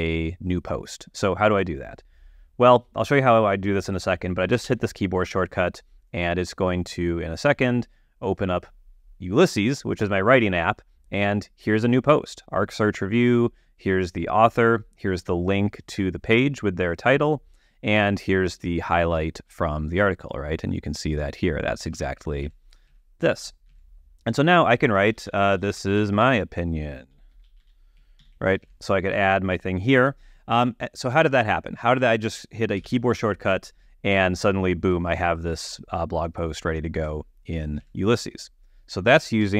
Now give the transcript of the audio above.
a new post. So how do I do that? Well, I'll show you how I do this in a second, but I just hit this keyboard shortcut, and it's going to, in a second, open up Ulysses, which is my writing app, and here's a new post. Arc Search Review, here's the author, here's the link to the page with their title, and here's the highlight from the article, right? And you can see that here. That's exactly this. And so now I can write, this is my opinion, right? So I could add my thing here. So how did that happen? How did I just hit a keyboard shortcut and suddenly, boom, I have this blog post ready to go in Ulysses? So that's using